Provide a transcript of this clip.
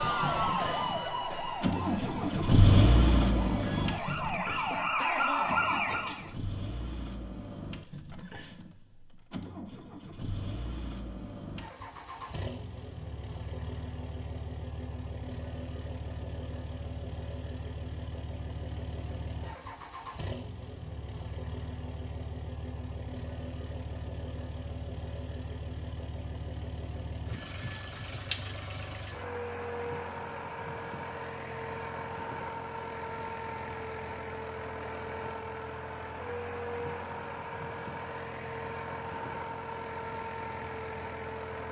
(no speech)